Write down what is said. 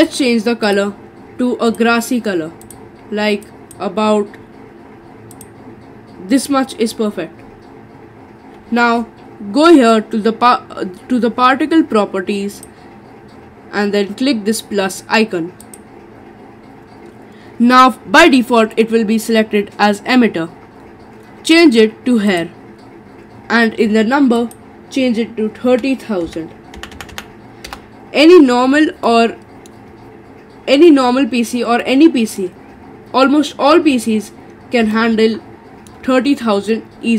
Let's change the color to a grassy color, like about this much is perfect. Now go here to the particle properties and then click this plus icon. Now by default it will be selected as emitter. Change it to hair and in the number change it to 30,000. Any normal PC or any PC, almost all PCs can handle 30,000 easily.